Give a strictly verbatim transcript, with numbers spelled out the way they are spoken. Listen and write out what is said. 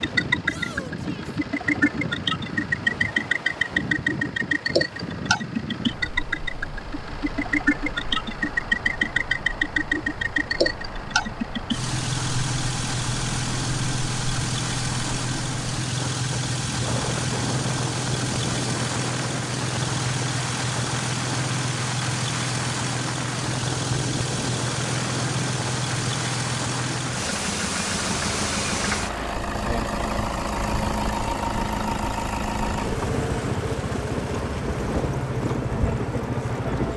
(no speech)